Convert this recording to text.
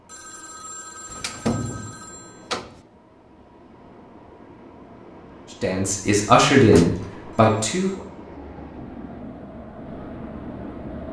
Dance is ushered in by two